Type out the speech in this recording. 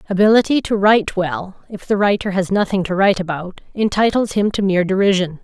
Ability to write well, if the writer has nothing to write about, entitles him to mere derision.